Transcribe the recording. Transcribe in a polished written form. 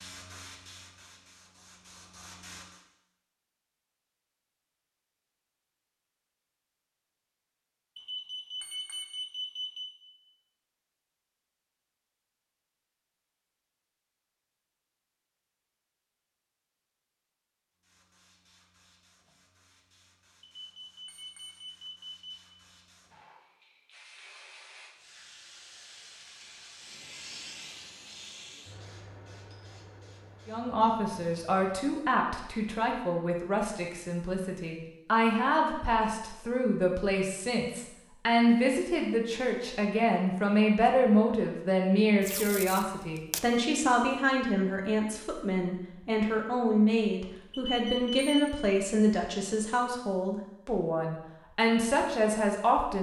Young officers are too apt to trifle with rustic simplicity. I have passed through the place since, and visited the church again from a better motive than mere curiosity. Then she saw behind him her aunt's footman and her own maid, who had been given a place in the Duchess's household. For one, and such as has often